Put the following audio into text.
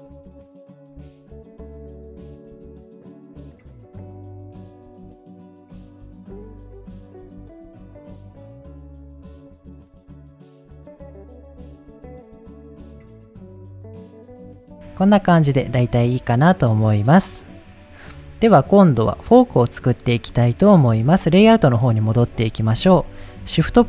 こんな感じでだいたいいいかなと思います。では今度はフォークを作っていきたいと思います。レイアウトの方に戻っていきましょう。シフト++